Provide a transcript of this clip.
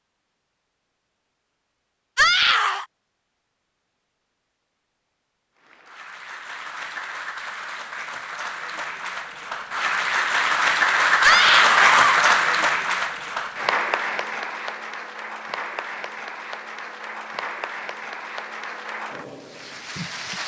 (no speech)